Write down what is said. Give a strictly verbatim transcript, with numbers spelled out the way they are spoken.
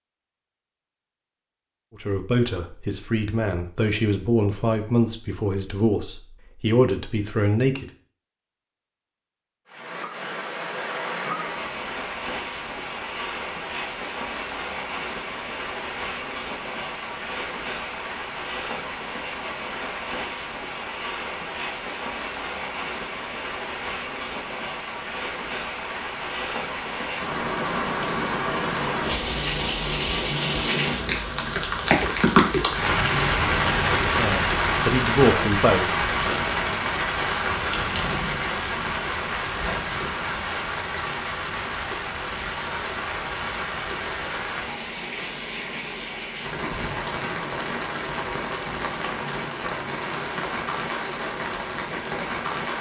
Daughter of Boter, his freed man, though she was born five months before his divorce, he ordered to be thrown naked. But he divorced them both.